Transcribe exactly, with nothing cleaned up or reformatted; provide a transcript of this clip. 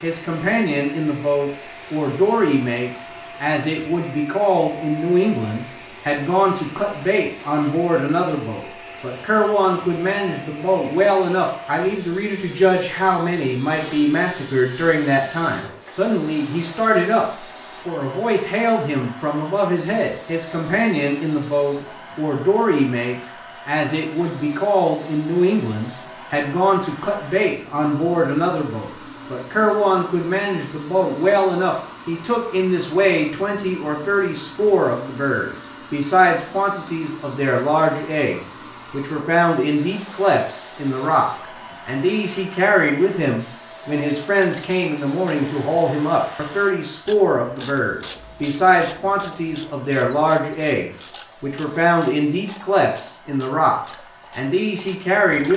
his companion in the boat, or dory mate, as it would be called in New England, had gone to cut bait on board another boat. But Kerlouan could manage the boat well enough. I leave the reader to judge how many might be massacred during that time. Suddenly he started up, for a voice hailed him from above his head. His companion in the boat, or dory mate, as it would be called in New England, had gone to cut bait on board another boat. But Kerlouan could manage the boat well enough. He took in this way twenty or thirty score of the birds, besides quantities of their large eggs, which were found in deep clefts in the rock. And these he carried with him when his friends came in the morning to haul him up, for thirty score of the birds, besides quantities of their large eggs, which were found in deep clefts in the rock. And these he carried with